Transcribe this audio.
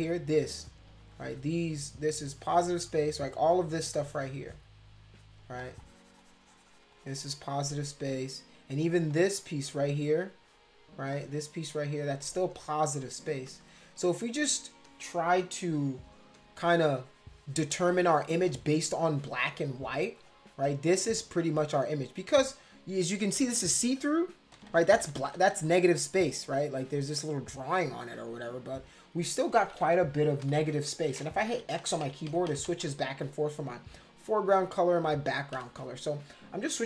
here, this, right? This is positive space, like all of this stuff right here, right? This is positive space. And even this piece right here, right? This piece right here, that's still positive space. So if we just try to kind of determine our image based on black and white, right? This is pretty much our image, because as you can see, this is see-through, right? That's black, that's negative space, right? Like there's this little drawing on it or whatever, but we've still got quite a bit of negative space. And if I hit X on my keyboard, it switches back and forth from my foreground color and my background color. So I'm just switching